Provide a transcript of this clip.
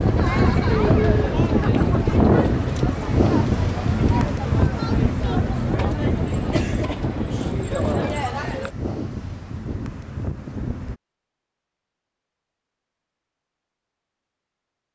(no speech)